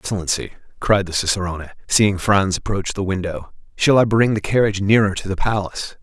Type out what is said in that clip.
"Excellency," cried the cicerone, seeing Franz approach the window, "shall I bring the carriage nearer to the palace?"